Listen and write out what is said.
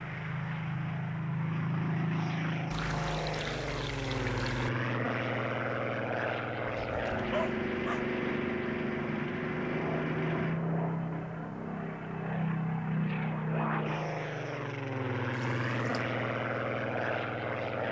(no speech)